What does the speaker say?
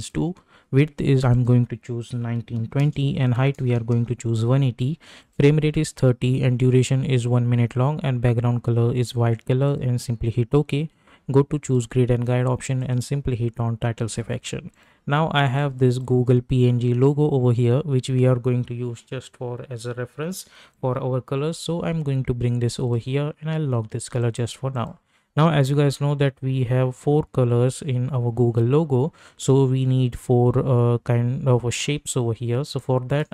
2. Width is I'm going to choose 1920 and height we are going to choose 180. Frame rate is 30 and duration is 1 minute long and background color is white color, and simply hit OK. Go to choose grid and guide option and simply hit on title safe action. Now I have this Google PNG logo over here which we are going to use just for as a reference for our colors. So I'm going to bring this over here and I'll lock this color just for now. Now as you guys know that we have 4 colors in our Google logo, so we need 4 kind of shapes over here. So for that